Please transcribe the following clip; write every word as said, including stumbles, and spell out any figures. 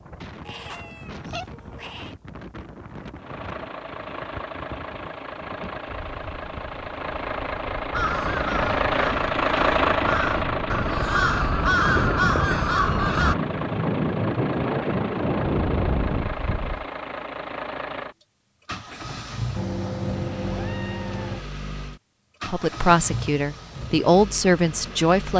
Public prosecutor, the old servant's joy-flushed